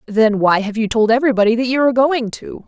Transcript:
Then why have you told everybody that you were going to?